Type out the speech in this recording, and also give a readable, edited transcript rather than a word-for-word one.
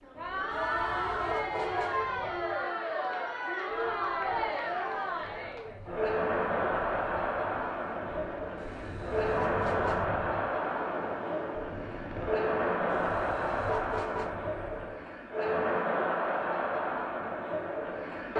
(no speech)